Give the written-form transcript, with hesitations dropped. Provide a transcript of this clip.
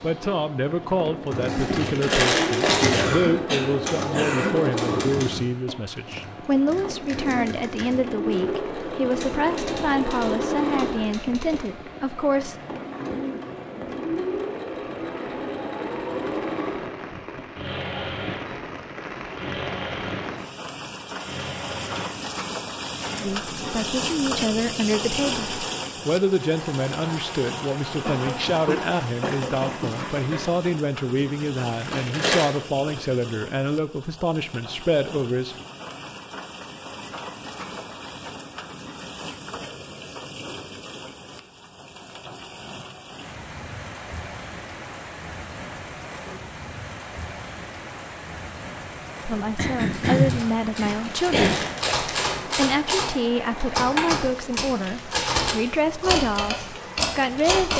But Tom never called for that particular pastry, but it was gotten ready for him when Bill received his message. When Louis returned at the end of the week, he was surprised to find Paula so happy and contented. Of course, by kissing each other under the table. Whether the gentleman understood what Mr. Fleming shouted at him is doubtful, but he saw the inventor waving his hand, and he saw the falling cylinder, and a look of astonishment spread over his face. For myself, other than that of my own children. And after tea I put all my books in order, redressed my dolls, got rid of